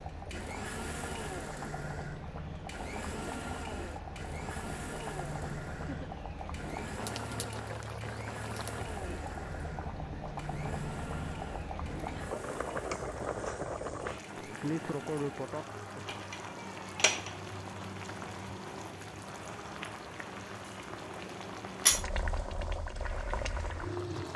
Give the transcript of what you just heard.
Ini krokodil kotak.